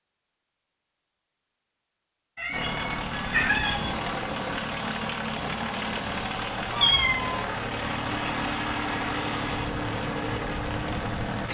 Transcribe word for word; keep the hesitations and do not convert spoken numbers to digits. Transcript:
(no speech)